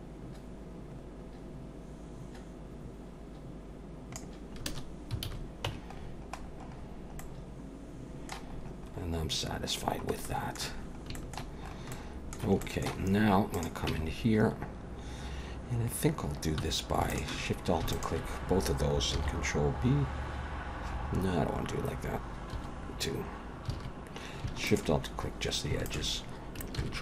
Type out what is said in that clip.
And I'm satisfied with that. Okay, now I'm going to come in here. And I think I'll do this by Shift-Alt and click both of those and Control-B. No, I don't want to do it like that. Shift-Alt to click just the edges.